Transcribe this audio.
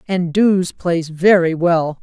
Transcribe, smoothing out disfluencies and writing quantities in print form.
and Deuce plays very well.